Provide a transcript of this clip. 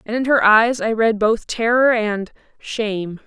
and in her eyes I read both terror and shame.